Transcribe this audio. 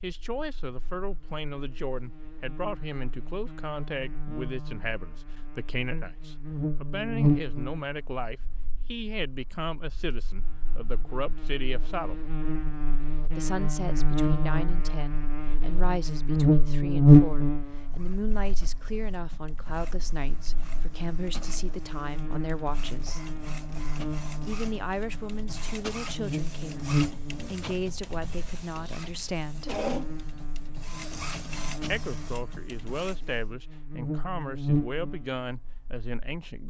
His choice of the fertile plain of the Jordan had brought him into close contact with its inhabitants, the Canaanites. Abandoning his nomadic life, he had become a citizen of the corrupt city of Sodom. The sun sets between 9 and 10, and rises between 3 and 4, and the moonlight is clear enough on cloudless nights for campers to see the time on their watches. Even the Irish woman's 2 little children came out and gazed at what they could not understand. Agriculture is well established and commerce is well begun as in ancient